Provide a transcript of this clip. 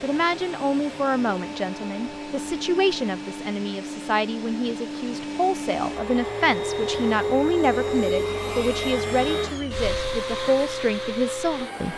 But imagine only for a moment, gentlemen, the situation of this enemy of society when he is accused wholesale of an offense which he not only never committed, but which he is ready to resist with the whole strength of his soul.